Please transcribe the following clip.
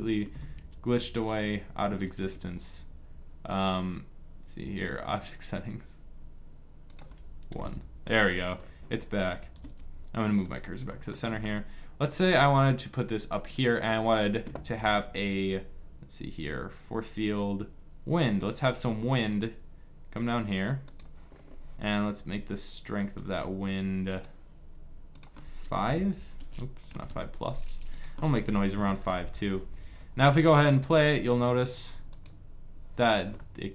glitched away out of existence. Let's see here, object settings 1. There we go, it's back. I'm gonna move my cursor back to the center here. Let's say I wanted to put this up here and I wanted to have a, let's see here, force field wind. Let's have some wind come down here, and let's make the strength of that wind 5. Oops, not 5 plus. I'll make the noise around 5 too. Now if we go ahead and play it, you'll notice that it